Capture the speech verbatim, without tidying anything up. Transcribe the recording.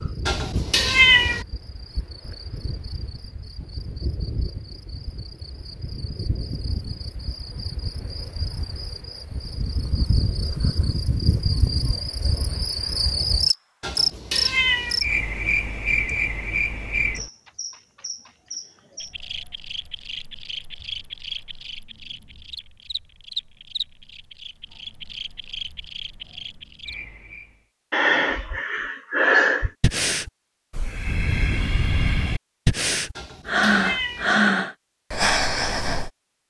(no speech)